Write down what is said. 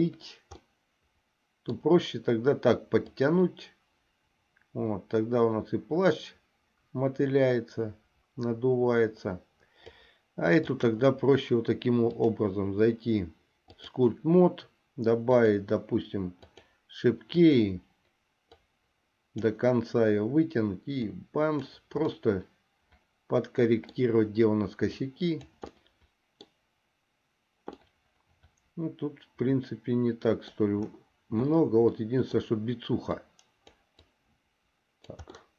то проще тогда так подтянуть. Вот, тогда у нас и плащ мотыляется, надувается. А эту тогда проще вот таким образом зайти в Sculpt Mode, добавить, допустим, шипки, до конца ее вытянуть и бамс, просто подкорректировать, где у нас косяки. Ну, тут в принципе не так столь много. Вот единственное, что бицуха. Так,